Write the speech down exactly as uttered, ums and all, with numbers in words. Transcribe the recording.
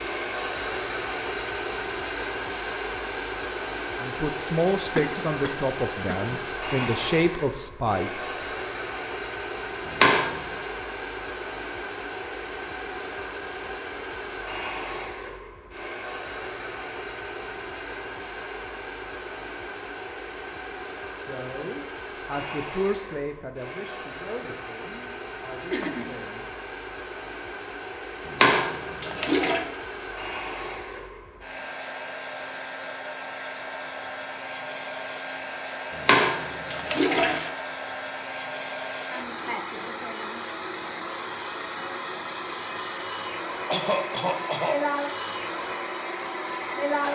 and put small sticks on the top of them in the shape of spikes. So, as the poor slave had a wish to go with him, I didn't sing.